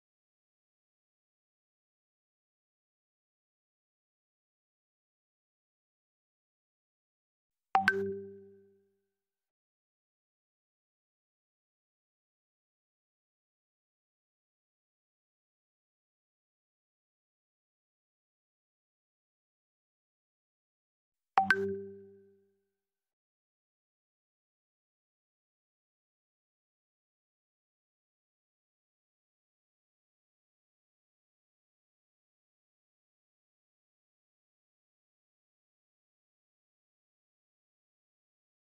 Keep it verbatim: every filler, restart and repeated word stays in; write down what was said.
(no speech)